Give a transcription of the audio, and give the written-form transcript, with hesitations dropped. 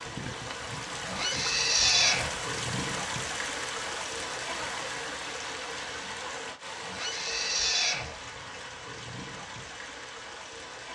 (no speech)